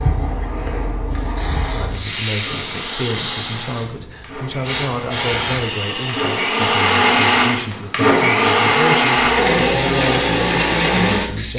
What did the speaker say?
Like this is emotions and experiences from childhood. From childhood, no, I've got a very great interest in contribution to the self-contribution, emotions